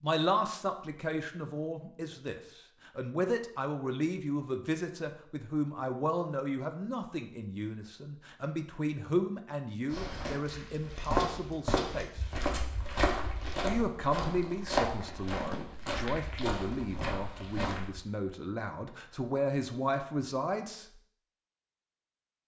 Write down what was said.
My last supplication of all is this, and with it I will relieve you of a visitor with whom I well know you have nothing in unison, and between whom and you there is an impassable space." "Will you accompany me," said Mr. Lorry, joyfully relieved, after reading this note aloud, "to where his wife resides?"